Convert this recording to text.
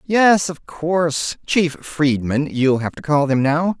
Yes, of course. Chief Friedman, you'll have to call them now.